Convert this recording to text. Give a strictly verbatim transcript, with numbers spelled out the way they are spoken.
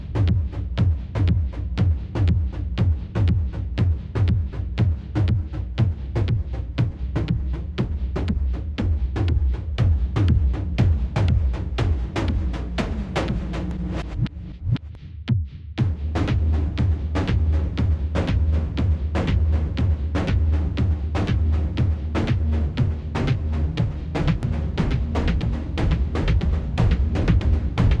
(no speech)